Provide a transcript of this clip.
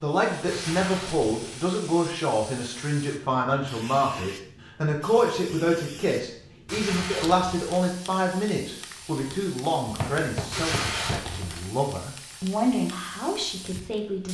The leg that's never pulled doesn't go short in a stringent financial market, and a courtship without a kiss, even if it lasted only 5 minutes, would be too long for any self-respecting lover. I'm wondering how she could safely